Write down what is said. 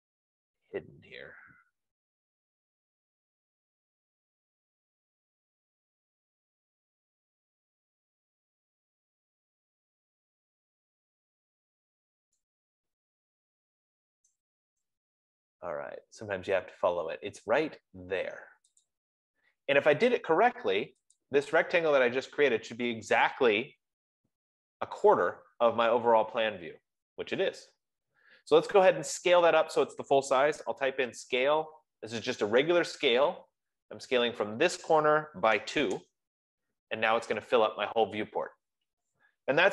hidden here. All right, sometimes you have to follow it. It's right there. And if I did it correctly, this rectangle that I just created should be exactly a quarter of my overall plan view, which it is. So let's go ahead and scale that up so it's the full size. I'll type in scale. This is just a regular scale. I'm scaling from this corner by 2, and now it's going to fill up my whole viewport. And that's